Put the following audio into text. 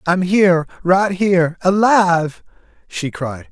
I'm here, right here, alive!" she cried.